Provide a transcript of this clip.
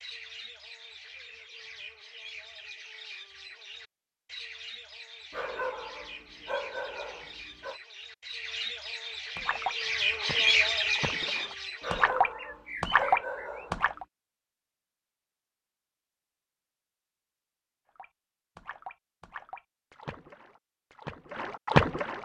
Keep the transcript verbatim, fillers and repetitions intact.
(no speech)